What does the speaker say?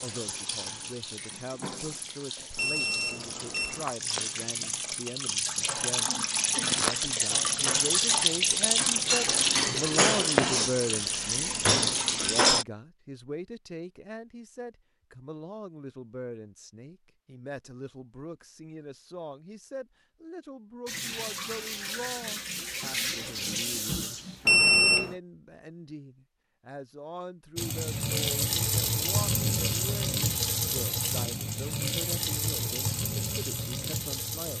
Although she called Griffith the cow that pushed through its plate seemed to take pride in her granny's preeminence as granny. Lucky got to the greatest face, and he said, "Come along, little bird and snake." Lucky got his way to take, and he said, "Come along, little bird and snake." He met a little brook singing a song. He said, "Little brook, you are going wrong." After the leaning and bending, as on through the cold, walking the wind. Still Simon, though he heard every word, and considered, he kept on smiling.